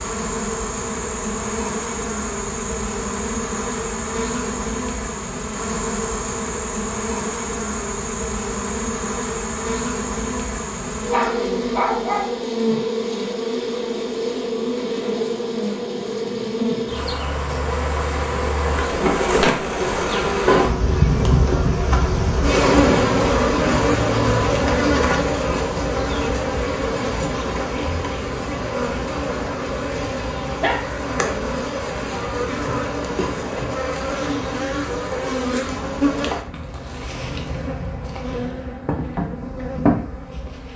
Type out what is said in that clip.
(no speech)